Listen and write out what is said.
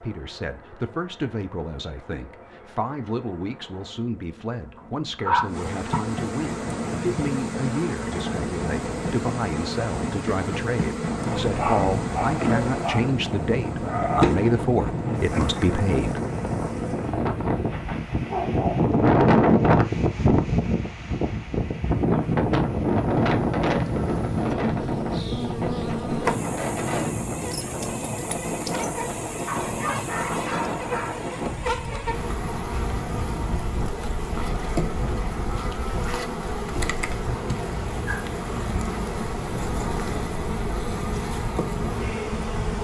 Peter said, "The 1st of April, as I think. 5 little weeks will soon be fled. One scarcely will have time to win. Give me a year to speculate, to buy and sell, to drive a trade." Said Paul, "I cannot change the date. On May the 4th, it must be paid."